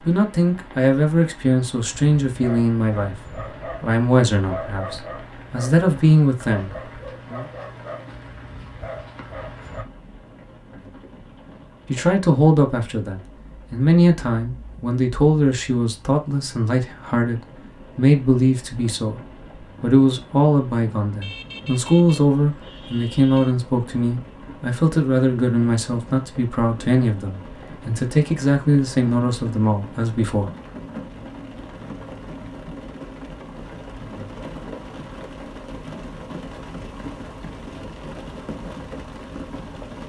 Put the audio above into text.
I do not think I have ever experienced so strange a feeling in my life. Or I am wiser now, perhaps, as that of being with them. She tried to hold up after that, and many a time, when they told her she was thoughtless and light-hearted, made believe to be so. But it was all a bygone then. When school was over, and they came out and spoke to me, I felt it rather good in myself not to be proud to any of them, and to take exactly the same notice of them all as before.